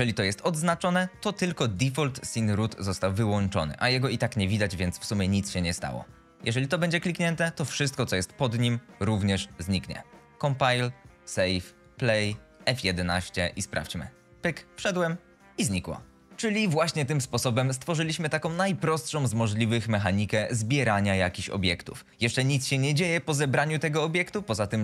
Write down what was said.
Jeżeli to jest odznaczone, to tylko default scene root został wyłączony, a jego i tak nie widać, więc w sumie nic się nie stało. Jeżeli to będzie kliknięte, to wszystko co jest pod nim również zniknie. Compile, save, play, F11 i sprawdźmy. Pyk, wszedłem i znikło. Czyli właśnie tym sposobem stworzyliśmy taką najprostszą z możliwych mechanikę zbierania jakichś obiektów. Jeszcze nic się nie dzieje po zebraniu tego obiektu, poza tym,